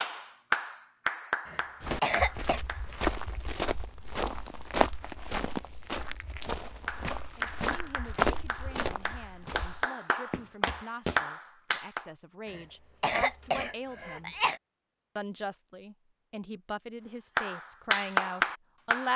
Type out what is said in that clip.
Of rage, asked what ailed him unjustly, and he buffeted his face, crying out, "Alas!"